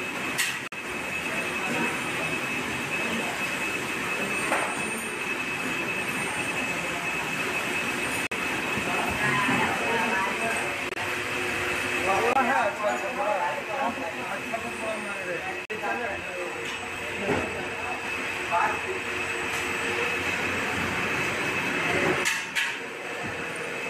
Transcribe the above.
(no speech)